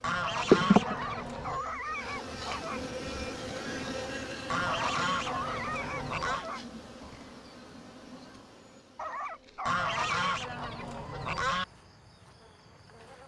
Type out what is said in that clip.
(no speech)